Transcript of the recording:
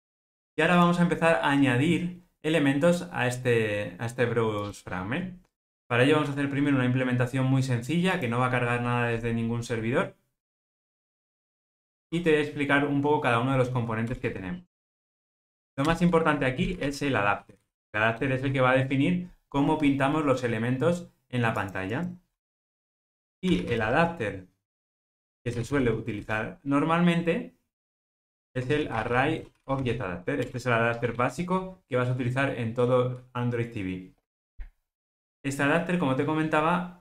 Y ahora vamos a empezar a añadir elementos a este browse fragment. Para ello vamos a hacer primero una implementación muy sencilla que no va a cargar nada desde ningún servidor. Y te voy a explicar un poco cada uno de los componentes que tenemos. Lo más importante aquí es el adapter. El adapter es el que va a definir cómo pintamos los elementos en la pantalla. Y el adapter que se suele utilizar normalmente es el Array Object Adapter. Este es el adapter básico que vas a utilizar en todo Android TV. Este adapter, como te comentaba,